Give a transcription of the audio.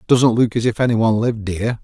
Doesn't look as if anyone lived here.